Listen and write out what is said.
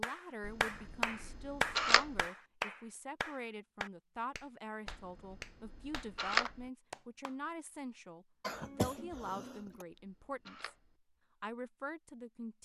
latter would become still stronger if we separated from the thought of Aristotle a few developments which are not essential, though he allowed them great importance. I refer to the